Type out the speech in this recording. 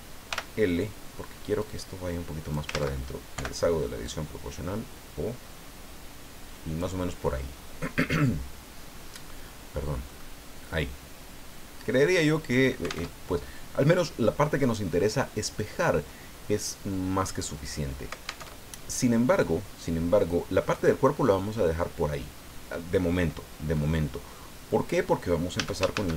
L, porque quiero que esto vaya un poquito más para adentro. Me deshago de la división proporcional O, y más o menos por ahí. Perdón, ahí. Creería yo que pues al menos la parte que nos interesa espejar es más que suficiente. Sin embargo, la parte del cuerpo la vamos a dejar por ahí, de momento. ¿Por qué? Porque vamos a empezar con